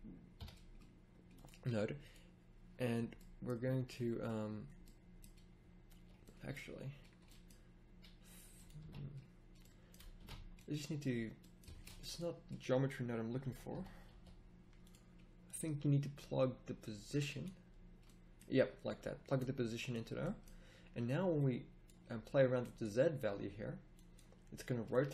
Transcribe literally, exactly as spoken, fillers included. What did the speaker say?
node, and we're going to um, actually I just need to, it's not the geometry node I'm looking for. I think you need to plug the position. Yep, like that. Plug the position into there. And now when we um, play around with the Z value here, it's going to rotate